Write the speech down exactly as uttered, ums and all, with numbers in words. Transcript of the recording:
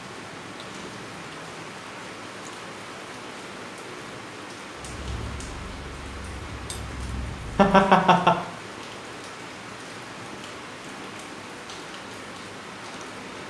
(no speech)